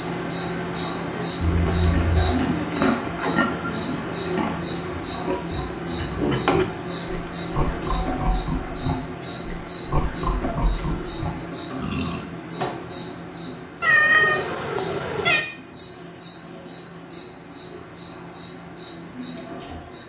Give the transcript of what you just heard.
(no speech)